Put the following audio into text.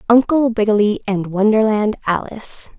Uncle Wiggily and Wonderland Alice.